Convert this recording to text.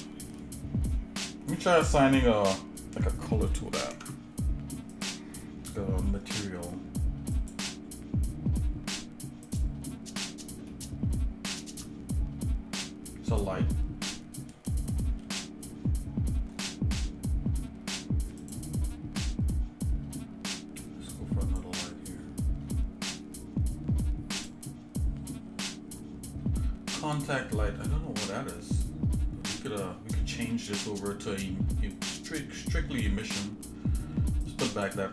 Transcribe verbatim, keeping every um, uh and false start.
Let me try assigning a like a color to that. The material. It's a light. Let's go for another light here. Contact light. I don't know what that is. We could uh we could change this over to a, a strict strictly emission. Let's put back that